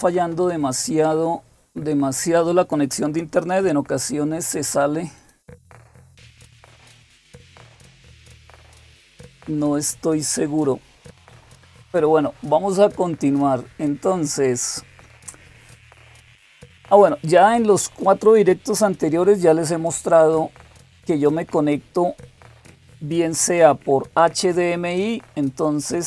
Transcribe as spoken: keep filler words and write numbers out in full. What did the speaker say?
fallando demasiado, demasiado la conexión de internet. En ocasiones se sale. No estoy seguro. Pero bueno, vamos a continuar. Entonces... Ah, bueno, ya en los cuatro directos anteriores ya les he mostrado que yo me conecto bien sea por H D M I, entonces